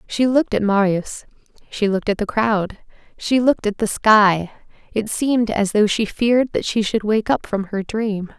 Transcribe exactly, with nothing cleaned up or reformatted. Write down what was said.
She looked at Marius. She looked at the crowd. She looked at the sky. It seemed as though she feared that she should wake up from her dream.